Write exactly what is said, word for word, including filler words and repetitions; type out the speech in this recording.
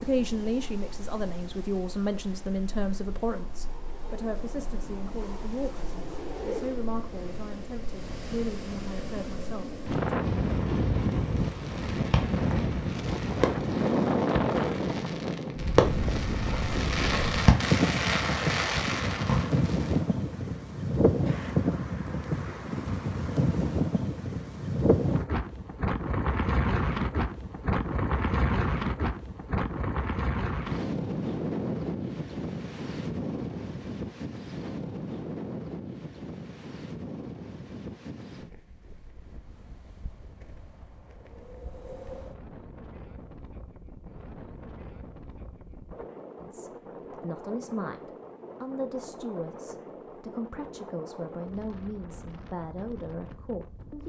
Occasionally she mixes other names with yours and mentions them in terms of abhorrence, but her persistency in calling for your presence is so remarkable that I am tempted, merely from what I have heard myself, to not on his mind. Under the Stuarts, the Comprachicos were by no means in bad odor at court.